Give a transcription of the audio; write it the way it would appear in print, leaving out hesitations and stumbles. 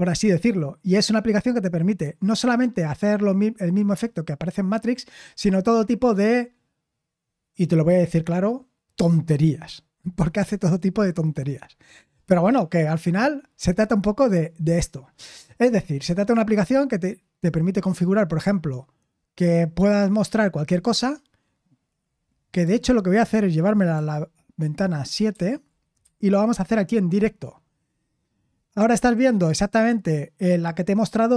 por así decirlo. Y es una aplicación que te permite no solamente hacer el mismo efecto que aparece en Matrix, sino todo tipo de, y te lo voy a decir claro, tonterías. Porque hace todo tipo de tonterías. Pero bueno, que al final se trata un poco de esto. Es decir, se trata de una aplicación que te permite configurar, por ejemplo, que puedas mostrar cualquier cosa, que de hecho lo que voy a hacer es llevármela a la ventana 7 y lo vamos a hacer aquí en directo. Ahora estás viendo exactamente la que te he mostrado